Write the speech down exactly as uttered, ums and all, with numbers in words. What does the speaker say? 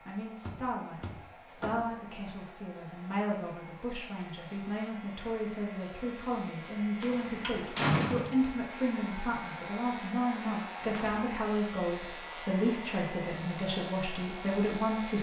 I mean Starlight. Starlight the cattle stealer, the mail robber, the bushranger, whose name was notorious over the three colonies in New Zealand to boot, your intimate friend and partner for the last nine months. They found the colour of gold, the least trace of it in the dish of wash-dew, they would at once set